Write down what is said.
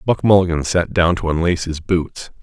Buck Mulligan sat down to unlace his boots.